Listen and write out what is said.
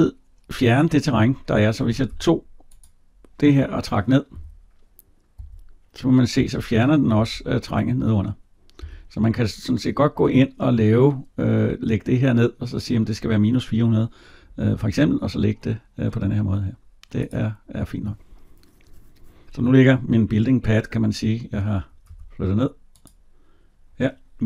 fjerne det terræn, der er. Så hvis jeg tog det her og trak ned, så må man se, så fjerner den også terrænet nedunder. Så man kan sådan set godt gå ind og lægge det her ned, og så sige, om det skal være minus 400 for eksempel, og så lægge det på den her måde her. Det er fint nok. Så nu ligger min building pad, kan man sige, jeg har flyttet ned.